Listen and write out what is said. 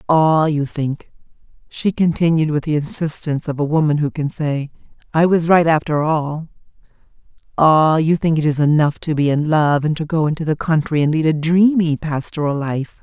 all you think," she continued with the insistence of a woman who can say, "I was right after all. All you think it is enough to be in love and to go into the country and lead a dreamy pastoral life.